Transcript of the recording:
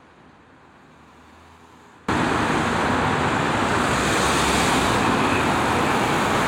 (no speech)